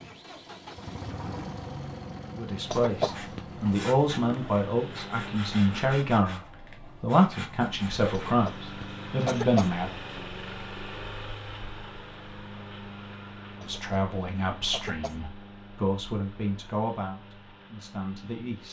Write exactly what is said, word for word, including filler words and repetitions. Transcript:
were displaced, and the oars manned by Oates, Atkinson and Cherry Garner, the latter catching several crabs that had been mad. Travelling upstream, course would have been to go about and stand to the east.